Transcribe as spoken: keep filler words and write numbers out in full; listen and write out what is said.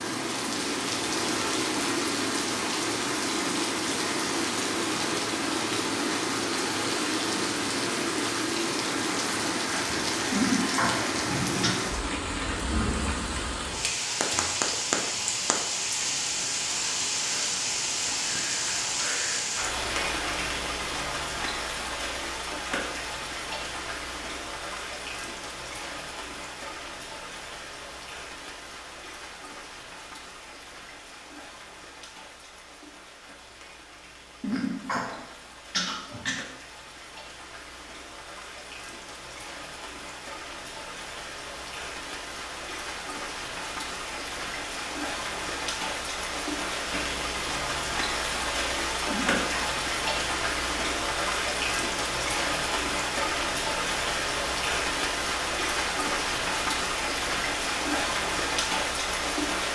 (no speech)